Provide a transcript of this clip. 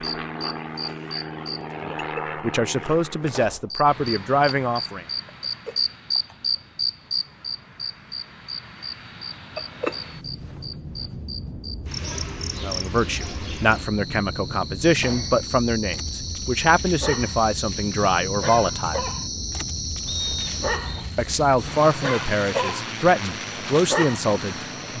which are supposed to possess the property of driving off-ramp. Spelling virtue, not from their chemical composition, but from their names, which happen to signify something dry or volatile. Exiled far from their parishes, threatened, grossly insulted,